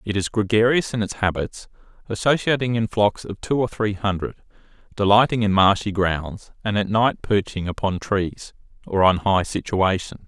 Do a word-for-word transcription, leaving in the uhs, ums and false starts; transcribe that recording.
It is gregarious in its habits, associating in flocks of two or three hundred, delighting in marshy grounds, and at night perching upon trees, or on high situation.